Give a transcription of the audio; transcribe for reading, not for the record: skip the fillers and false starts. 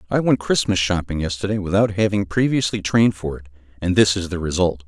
I went Christmas shopping yesterday without having previously trained for it, and this is the result.